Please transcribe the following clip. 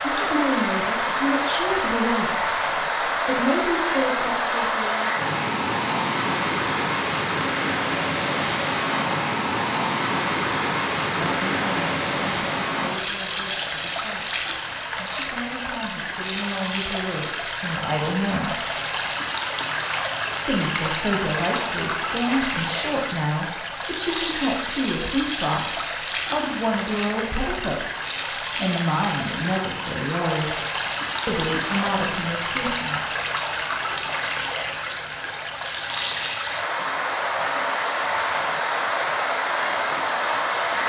After marrying Mabel, you look sure to be right. But Mabel still kept thinking... in idle hands. Things were so delightfully scant and short now that she could cut 2 or 3 frocks out of one of her old petticoats, and mind never very old, simply a modicum of piercing.